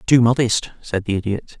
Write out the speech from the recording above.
"Too modest," said the Idiot.